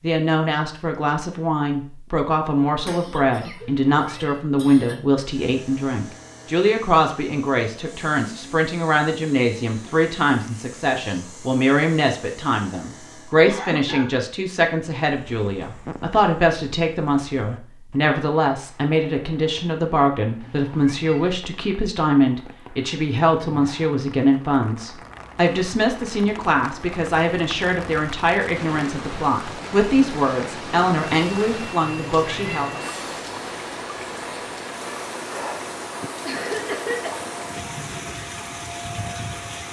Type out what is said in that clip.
The unknown asked for a glass of wine, broke off a morsel of bread, and did not stir from the window whilst he ate and drank. Julia Crosby and Grace took turns sprinting around the gymnasium 3 times in succession, while Miriam Nesbitt timed them. Grace finishing just 2 seconds ahead of Julia. I thought it best to take them, monsieur. Nevertheless, I made it a condition of the bargain that if monsieur wished to keep his diamond, it should be held till monsieur was again in funds. I have dismissed the senior class because I have been assured of their entire ignorance of the plot. With these words, Eleanor angrily flung the book she held.